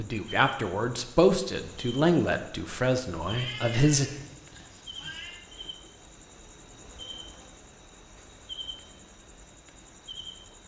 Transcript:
The Duke afterwards boasted to Lenglet du Fresnoy of his